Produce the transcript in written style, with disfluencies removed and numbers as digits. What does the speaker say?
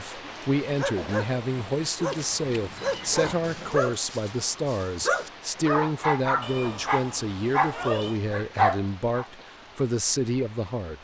We entered, and having hoisted the sail, set our course by the stars, steering for that village whence a year before we had embarked for the City of the Heart.